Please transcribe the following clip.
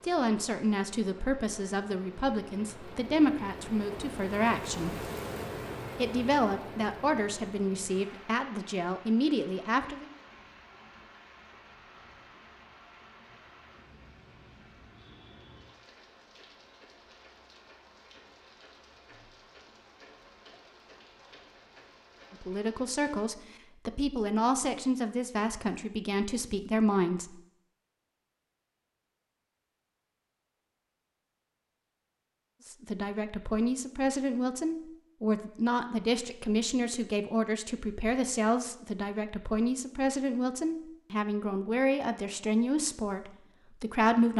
Still uncertain as to the purposes of the Republicans, the Democrats moved to further action. It developed that orders had been received at the jail immediately after political circles. The people in all sections of this vast country began to speak their minds. The direct appointees of President Wilson were not the district commissioners who gave orders to prepare the cells. The direct appointees of President Wilson, having grown weary of their strenuous sport, the crowd moved on.